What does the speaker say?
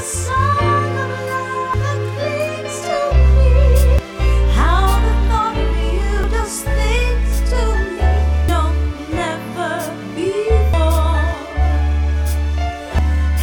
(no speech)